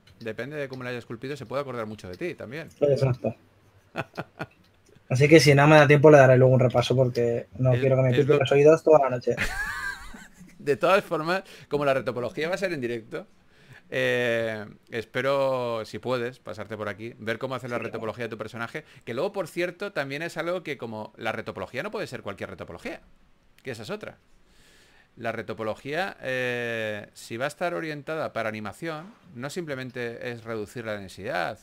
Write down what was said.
Depende de cómo le hayas esculpido, se puede acordar mucho de ti también. Exacto. Así que si no me da tiempo le daré luego un repaso porque no quiero que me pique los oídos toda la noche. De todas formas, como la retopología va a ser en directo, espero, si puedes, pasarte por aquí, ver cómo hacer la retopología de tu personaje, que luego, por cierto, también es algo que como la retopología no puede ser cualquier retopología, que esa es otra. La retopología, si va a estar orientada para animación, no simplemente es reducir la densidad